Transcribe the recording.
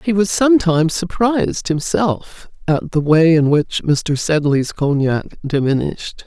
He was sometimes surprised himself at the way in which Mr. Sedley's cognac diminished.